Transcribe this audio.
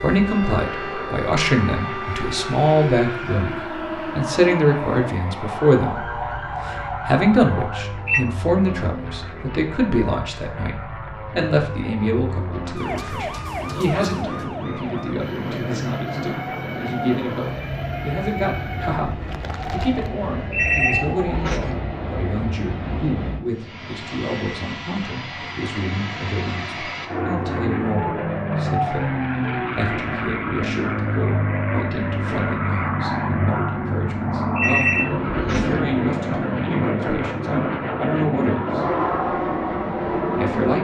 Barney complied by ushering them into a small back room and setting the required vans before them. Having done which, he informed the travelers that they could be launched that night, and left the amiable couple to their refreshment. He hasn't, repeated the other into his nodded stick, as he gave it a hook. He hasn't got, haha, to keep it warm. There was nobody in the room but a young Jew who, with his 2 elbows on the counter, was reading a daily newspaper. I'll tell you more, said Philip, after he had reassured the girl by dint of friendly nods and muttered encouragements. Well, it's very enough to do any motivations. I don't know what it is. If you're like